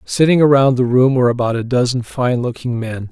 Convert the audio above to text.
Sitting around the room were about a dozen fine-looking men.